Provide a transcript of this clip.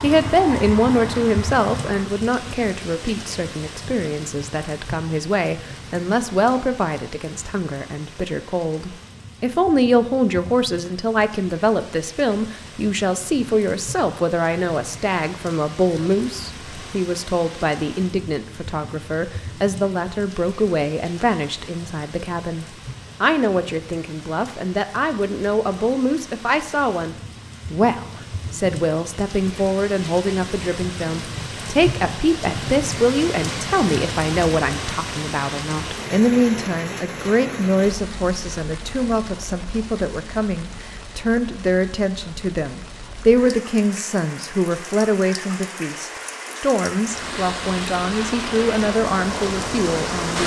He had been in one or two himself, and would not care to repeat certain experiences that had come his way, unless well provided against hunger and bitter cold. If only you'll hold your horses until I can develop this film, you shall see for yourself whether I know a stag from a bull moose, he was told by the indignant photographer, as the latter broke away and vanished inside the cabin. I know what you're thinking, Bluff, and that I wouldn't know a bull moose if I saw one. Well, said Will, stepping forward and holding up the dripping film, take a peep at this, will you, and tell me if I know what I'm talking about or not. In the meantime, a great noise of horses and a tumult of some people that were coming turned their attention to them. They were the king's sons, who were fled away from the feast. Storms, Bluff went on as he threw another armful of fuel on